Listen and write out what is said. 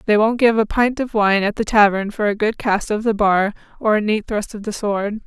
They won't give a pint of wine at the tavern for a good cast of the bar or a neat thrust of the sword.